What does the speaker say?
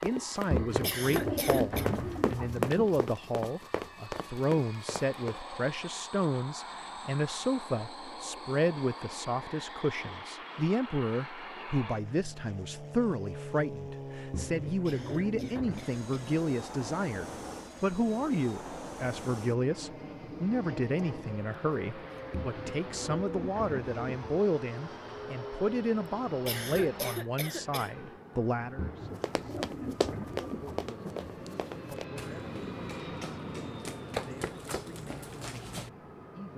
Inside was a great hall, and in the middle of the hall, a throne set with precious stones, and a sofa spread with the softest cushions. The emperor, who by this time was thoroughly frightened, said he would agree to anything Virgilius desired. "But who are you?" asked Virgilius. "We never did anything in a hurry, but take some of the water that I am boiled in, and put it in a bottle and lay it on one side." The latter.